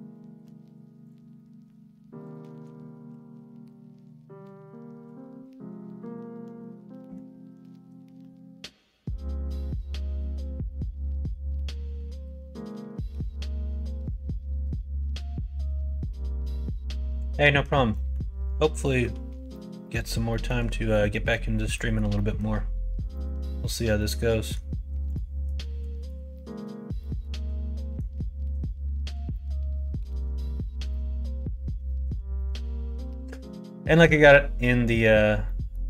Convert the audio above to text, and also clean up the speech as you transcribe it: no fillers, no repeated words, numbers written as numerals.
Hey, no problem. Hopefully get some more time to get back into streaming a little bit more. We'll see how this goes. And like I got it in the